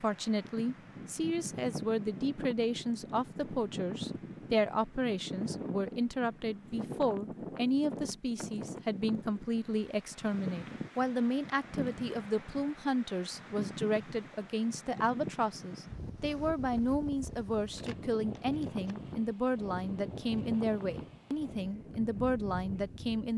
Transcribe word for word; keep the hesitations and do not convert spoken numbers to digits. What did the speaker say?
Fortunately, serious as were the depredations of the poachers, their operations were interrupted before any of the species had been completely exterminated. While the main activity of the plume hunters was directed against the albatrosses, they were by no means averse to killing anything in the bird line that came in their way. Anything in the bird line that came in